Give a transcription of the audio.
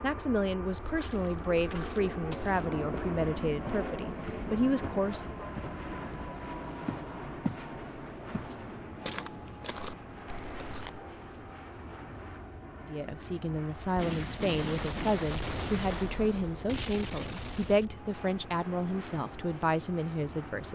Maximilian was personally brave and free from depravity or premeditated perfidy, but he was coarse, of seeking an asylum in Spain with his cousin, who had betrayed him so shamefully. He begged the French admiral himself to advise him in his adversity.